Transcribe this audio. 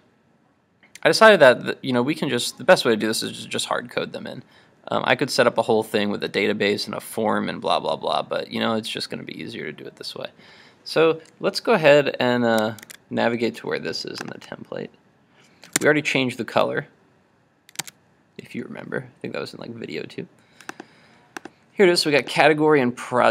I decided that we can the best way to do this is just hard code them in. I could set up a whole thing with a database and a form and blah blah blah, but it's just going to be easier to do it this way. So let's go ahead and navigate to where this is in the template. We already changed the color, if you remember. I think that was in like video 2. Here it is. So we got category and project.